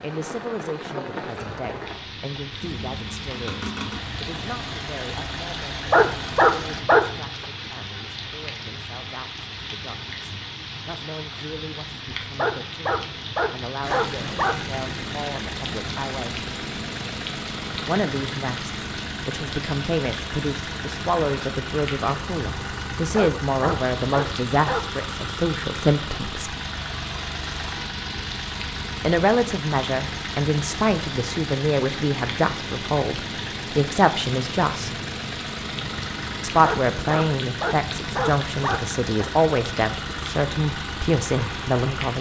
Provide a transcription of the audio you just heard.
In the civilization of the present day, and indeed as it still is not the way a small band of poorly distracted families hurl themselves out into the darkness, not knowing clearly what has become of their children, and allowing their empty pails to fall on the public highway. One of these nests, which has become famous, produced the swallows of the bridge of Arcola. This is, moreover, the most disastrous of social symptoms. In a relative measure, and in spite of the souvenir which we have just recalled, the exception is just. The spot where a plain effects its junction with the city is always stamped with a certain piercing melancholy.